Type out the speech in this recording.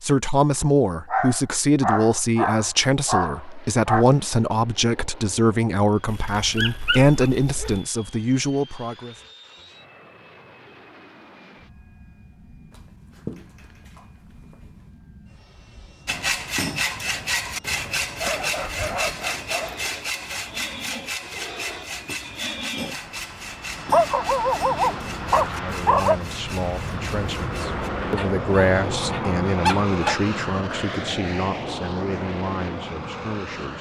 Sir Thomas More, who succeeded Wolsey as Chancellor, is at once an object deserving our compassion and an instance of the usual progress. Small entrenchments over the grass, and in among the tree trunks you could see knots and waving lines of skirmishers.